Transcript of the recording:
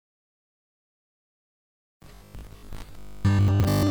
(no speech)